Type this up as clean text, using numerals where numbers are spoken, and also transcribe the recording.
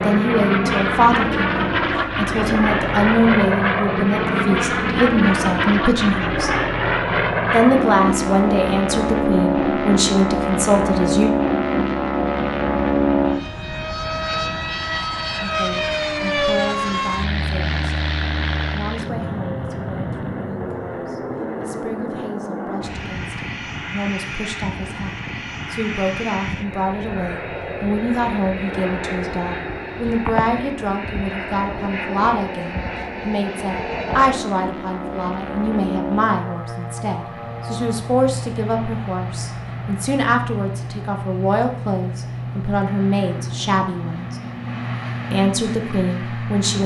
Then he waited till her father came home, and told him that the unknown maiden who had been at the feast had hidden herself in the pigeon-house. Then the glass one day answered the queen when she went to consult it as usual. Almost pushed off his hat, so he broke it off and brought it away, and when he got home he gave it to his daughter. When the bride had drunk and would have got upon Falada again, the maid said, "I shall ride upon Falada, and you may have my horse instead." So she was forced to give up her horse, and soon afterwards to take off her royal clothes and put on her maid's shabby ones. Answered the queen when she